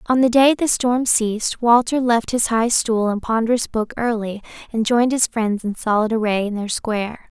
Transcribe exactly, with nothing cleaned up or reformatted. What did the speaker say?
On the day the storm ceased, Walter left his high stool and ponderous book early, and joined his friends in solid array in their square.